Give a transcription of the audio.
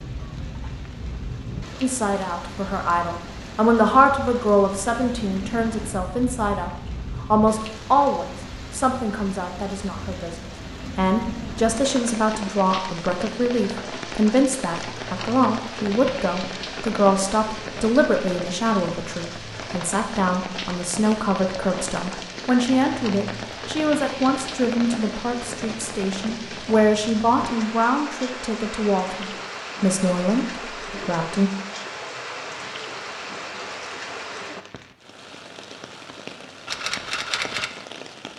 inside out for her idol. And when the heart of a girl of 17 turns itself inside out, almost always something comes out that is not her business. And just as she was about to draw a breath of relief, convinced that, after all, she would go, the girl stopped deliberately in the shadow of a tree and sat down on the snow-covered curbstone. When she entered it, she was at once driven to the Park Street station, where she bought a round-trip ticket to Waltham. Miss Norland, Grafton.